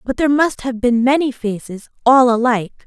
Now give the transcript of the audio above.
but there must have been many faces, all alike.